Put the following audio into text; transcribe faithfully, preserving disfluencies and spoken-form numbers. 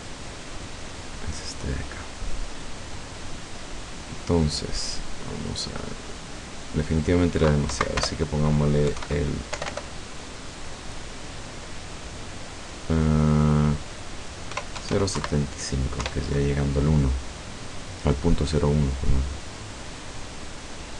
es este de acá. Entonces vamos a, definitivamente era demasiado, así que pongámosle el uh, cero punto setenta y cinco, que es ya llegando al uno, al punto cero uno, ¿no?